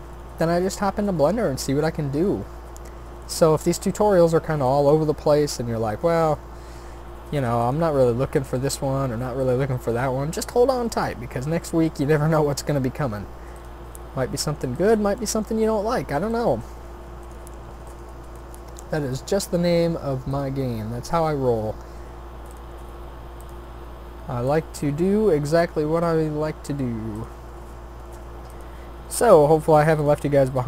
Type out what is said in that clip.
then I just hop into Blender and see what I can do. So if these tutorials are kind of all over the place and you're like, well, you know, I'm not really looking for this one or not really looking for that one, just hold on tight, because next week you never know what's going to be coming. Might be something good, might be something you don't like, I don't know. That is just the name of my game. That's how I roll. I like to do exactly what I like to do. So, hopefully I haven't left you guys behind.